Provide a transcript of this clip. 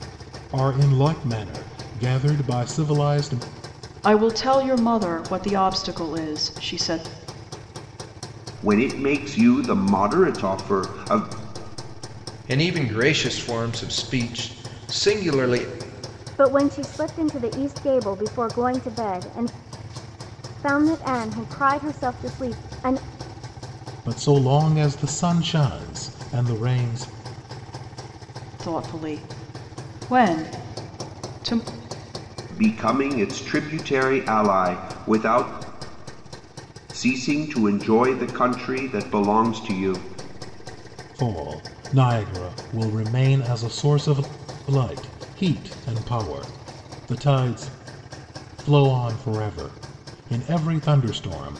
are in like manner gathered by civilized... I will tell your mother what the obstacle is, she said. When it makes you the moderate offer of... and even gracious forms of speech, singularly... But when she slipped into the east gable before going to bed and found that Anne had cried herself to sleep and... But so long as the sun shines and the rains... Thoughtfully. When? Becoming its tributary ally without ceasing to enjoy the country that belongs to you. Fall, Niagara will remain as a source of light, heat, and power. The tides flow on forever. In every thunderstorm,